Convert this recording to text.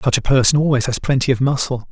Such a person always has plenty of muscle.